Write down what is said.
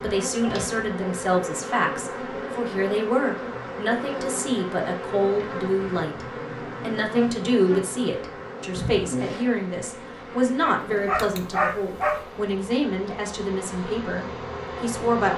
But they soon asserted themselves as facts, for here they were, nothing to see but a cold blue light, and nothing to do but see it. Roger's face, at hearing this, was not very pleasant to behold. When examined as to the missing paper, he swore by